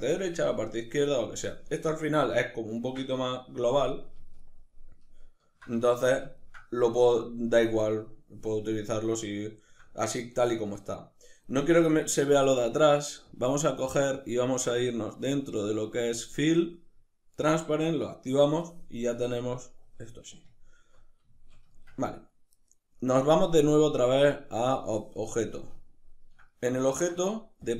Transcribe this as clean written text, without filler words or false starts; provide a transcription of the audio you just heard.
de derecha, la parte izquierda, lo que sea. Esto al final es como un poquito más global. Entonces, da igual, puedo utilizarlo así tal y como está. No quiero que se vea lo de atrás. Vamos a coger y vamos a irnos dentro de lo que es Fill, Transparent, lo activamos y ya tenemos esto así. Vale. Nos vamos de nuevo otra vez a objeto. En el objeto de